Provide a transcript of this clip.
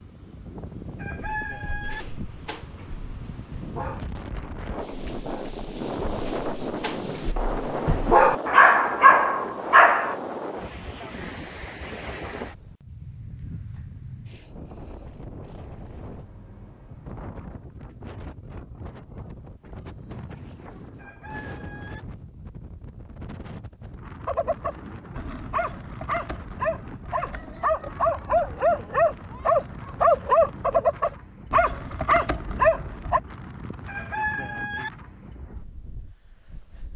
Exactly. Exactly.